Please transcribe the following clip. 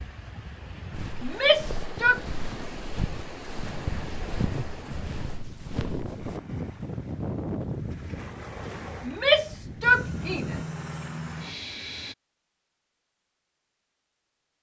Mr. Penis.